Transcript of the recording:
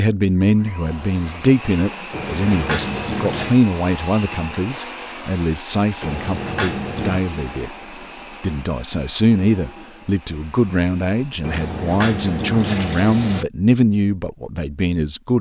There had been men who had been as deep in it as any of us, got clean away to other countries and lived safe and comfortable the day of their death. Didn't die so soon either, lived to a good round age and had wives and children around them that never knew but what they'd been as good